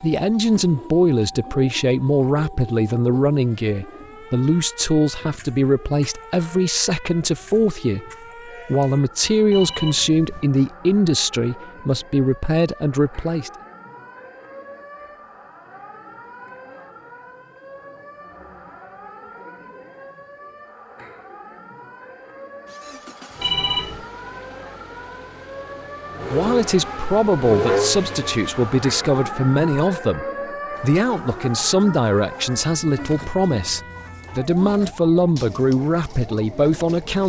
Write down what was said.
The engines and boilers depreciate more rapidly than the running gear. The loose tools have to be replaced every 2nd to 4th year, while the materials consumed in the industry must be repaired and replaced. While it is probable that substitutes will be discovered for many of them, the outlook in some directions has little promise. The demand for lumber grew rapidly both on account